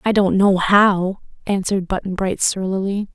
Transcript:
I don't know how, answered Button-Bright surlily.